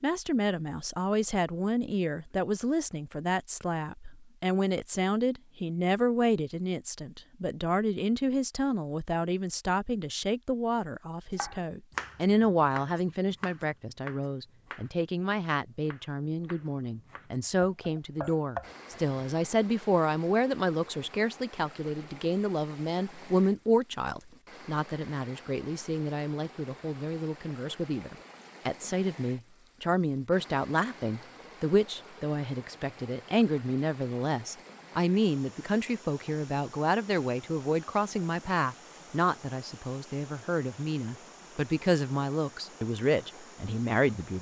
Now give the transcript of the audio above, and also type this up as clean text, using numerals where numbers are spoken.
Master Meadow Mouse always had one ear that was listening for that slap, and when it sounded he never waited an instant, but darted into his tunnel without even stopping to shake the water off his coat. And in a while, having finished my breakfast, I rose, and taking my hat, bade Charmian good morning, and so came to the door. Still, as I said before, I am aware that my looks are scarcely calculated to gain the love of man, woman, or child. Not that it matters greatly, seeing that I am likely to hold very little converse with either. At sight of me, Charmian burst out laughing, the which, though I had expected it, angered me nevertheless. I mean that the country folk hereabout go out of their way to avoid crossing my path, not that I suppose they ever heard of Mina, but because of my looks. It was rich, and he married the beautiful